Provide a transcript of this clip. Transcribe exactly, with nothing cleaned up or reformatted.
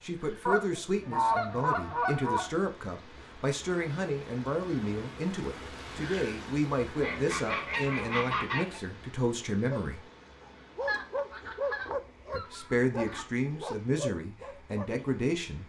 She put further sweetness and body into the stirrup cup by stirring honey and barley meal into it. Today, we might whip this up in an electric mixer to toast your memory. Spared the extremes of misery and degradation